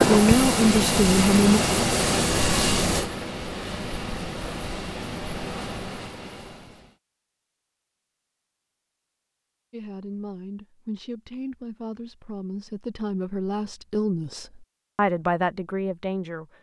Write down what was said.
will now understand how many... she had in mind when she obtained my father's promise at the time of her last illness. Guided by that degree of danger